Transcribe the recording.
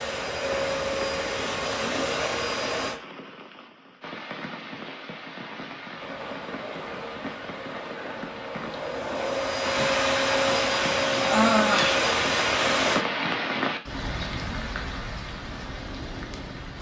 (no speech)